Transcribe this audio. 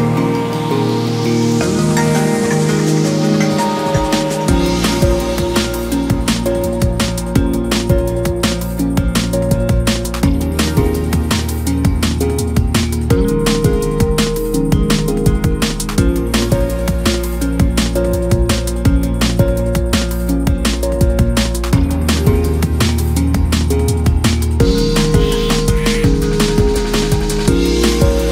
(no speech)